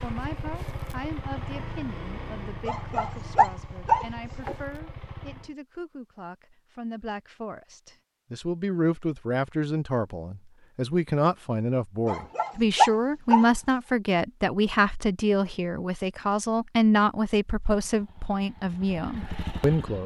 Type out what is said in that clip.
For my part, I am of the opinion of the big clock of Strasbourg, and I prefer it to the cuckoo clock from the Black Forest. This will be roofed with rafters and tarpaulin, as we cannot find enough boarding. To be sure, we must not forget that we have to deal here with a causal and not with a purposive point of view. Wind close.